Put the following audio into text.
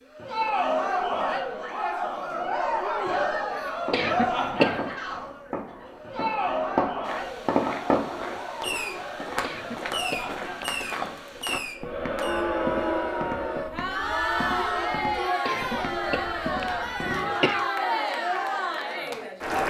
(no speech)